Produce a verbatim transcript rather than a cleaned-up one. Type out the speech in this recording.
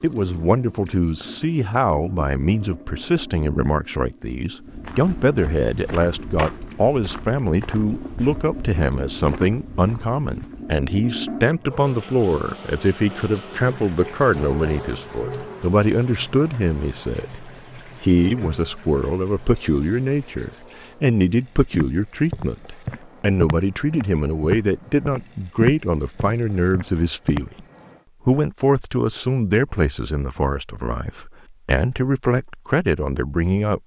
It was wonderful to see how, by means of persisting in remarks like these, young Featherhead at last got all his family to look up to him as something uncommon, and he stamped upon the floor as if he could have trampled the cardinal beneath his foot. Nobody understood him, he said. He was a squirrel of a peculiar nature, and needed peculiar treatment, and nobody treated him in a way that did not grate on the finer nerves of his feeling, who went forth to assume their places in the forest of life, and to reflect credit on their bringing up